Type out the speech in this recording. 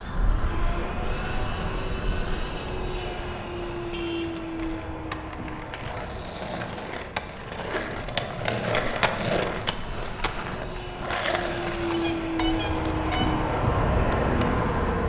(no speech)